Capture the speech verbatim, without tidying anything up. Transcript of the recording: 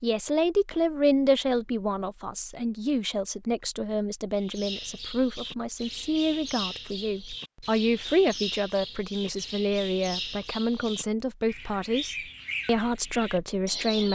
Yes, Lady Claverinda shall be one of us, and you shall sit next to her, Mister Benjamin, as a proof of my sincere regard for you. Are you free of each other, pretty Missus Valeria, by common consent of both parties? Your heart struggled to restrain